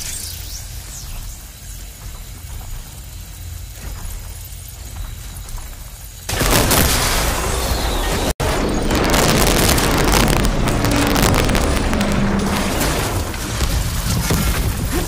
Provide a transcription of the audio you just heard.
(no speech)